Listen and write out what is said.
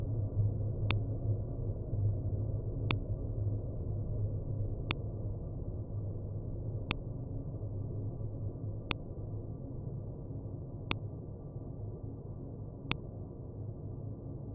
(no speech)